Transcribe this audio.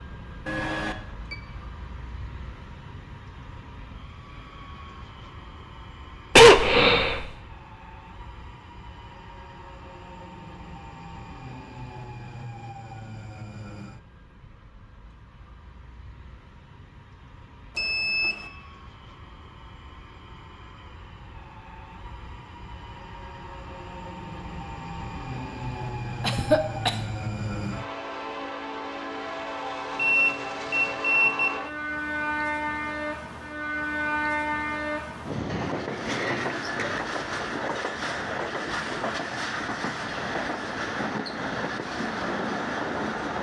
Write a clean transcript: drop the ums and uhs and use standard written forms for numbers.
(no speech)